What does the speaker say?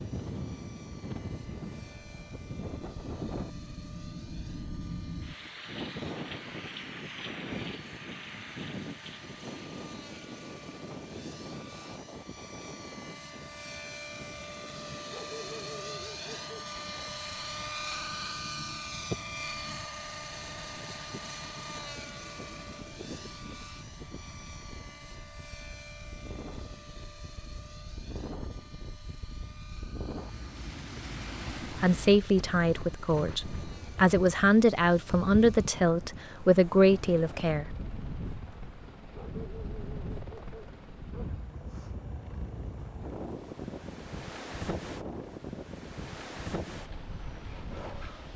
and safely tied with cord, as it was handed out from under the tilt with a great deal of care.